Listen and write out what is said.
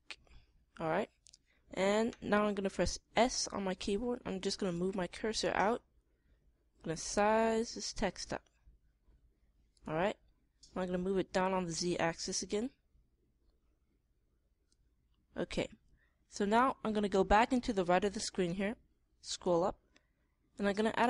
Alright, and now I'm going to press S on my keyboard. I'm just going to move my cursor out. I'm going to size this text up. Alright, I'm going to move it down on the Z-axis again. Okay, so now I'm going to go back into the right of the screen here, scroll up, and I'm going to add